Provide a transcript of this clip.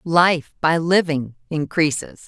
life by living increases.